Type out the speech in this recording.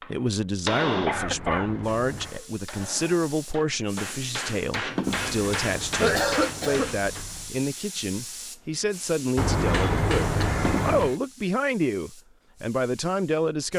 It was a desirable fishbone, large, with a considerable portion of the fish's tail still attached to it, so that, in the kitchen, he said suddenly to Della the cook, "Oh, look behind you!" And by the time Della discovered